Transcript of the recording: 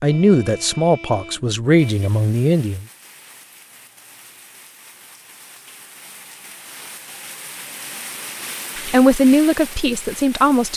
I knew that smallpox was raging among the Indians. And with a new look of peace that seemed almost